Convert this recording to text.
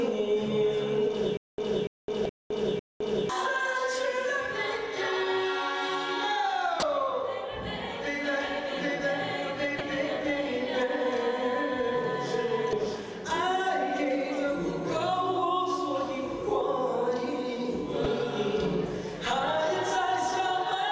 (no speech)